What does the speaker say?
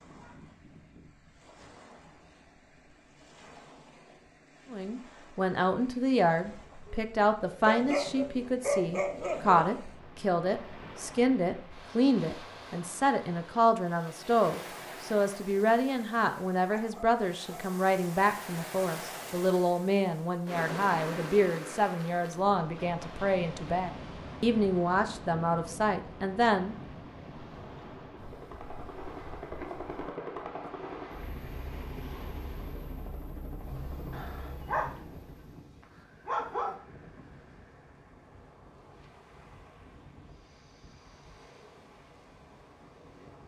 Went out into the yard, picked out the finest sheep he could see, caught it, killed it, skinned it, cleaned it, and set it in a cauldron on the stove, so as to be ready and hot whenever his brothers should come riding back from the forest. The little old man, 1 yard high, with a beard 7 yards long, began to pray and to beg. Evening watched them out of sight, and then,